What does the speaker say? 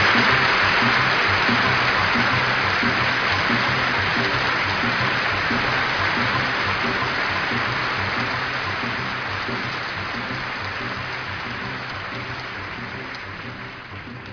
(no speech)